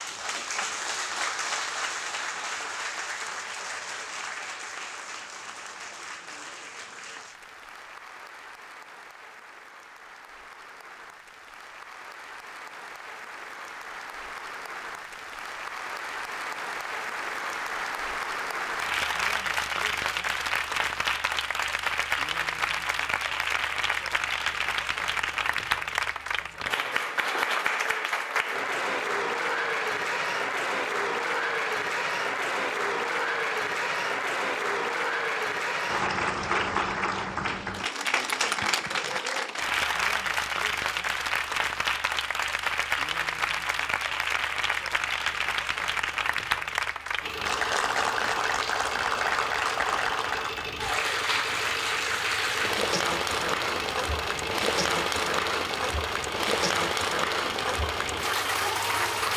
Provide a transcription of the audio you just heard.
(no speech)